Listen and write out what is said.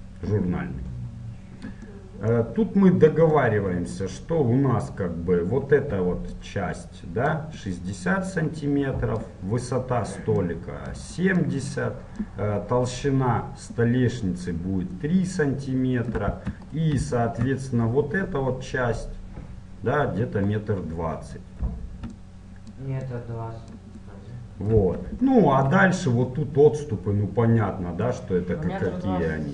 журнальный. Тут мы договариваемся, что у нас как бы вот эта вот часть, да, 60 сантиметров, высота столика 70, толщина столешницы будет 3 сантиметра и соответственно вот эта вот часть, да, где-то 1,20 м. Нет, это 20. Вот. Ну а дальше вот тут отступы, ну понятно, да, что это какие они.